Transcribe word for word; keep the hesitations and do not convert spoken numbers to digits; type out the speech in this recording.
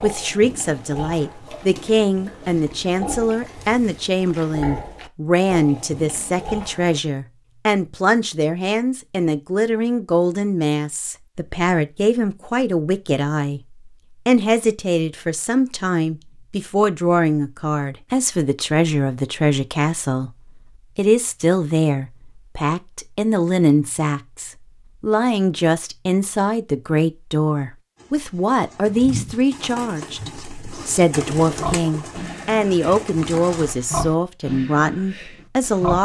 With shrieks of delight, the king and the chancellor and the chamberlain ran to this second treasure and plunged their hands in the glittering golden mass. The parrot gave him quite a wicked eye and hesitated for some time before drawing a card. As for the treasure of the treasure castle, it is still there, packed in the linen sacks, lying just inside the great door. "With what are these three charged?" said the dwarf king, and the oaken door was as soft and rotten as a log